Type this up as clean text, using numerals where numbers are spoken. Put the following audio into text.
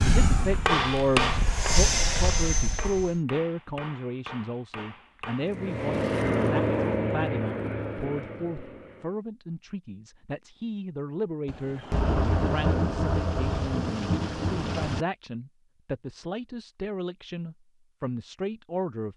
Disaffected lords thought proper to throw in their conjurations also, and every voice of Badimon poured forth fervent entreaties that he, their liberator, grant supplications and peaceful transaction, that the slightest dereliction from the straight order of